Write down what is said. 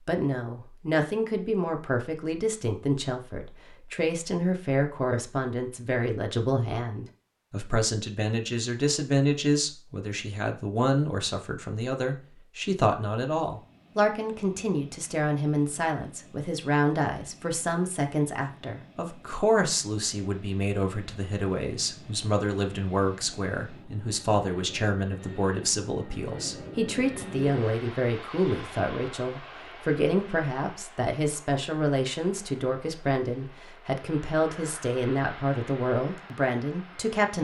But no, nothing could be more perfectly distinct than Chelford, traced in her fair correspondent's very legible hand. Of present advantages or disadvantages, whether she had the one or suffered from the other, she thought not at all. Larkin continued to stare on him in silence, with his round eyes, for some seconds after. Of course Lucy would be made over to the Hittaways, whose mother lived in Warwick Square, and whose father was chairman of the Board of Civil Appeals. He treats the young lady very coolly, thought Rachel, forgetting perhaps that his special relations to Dorcas Brandon had compelled his stay in that part of the world. Brandon, to Captain